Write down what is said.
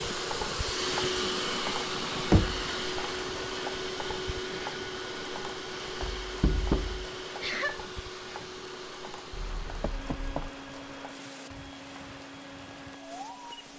(no speech)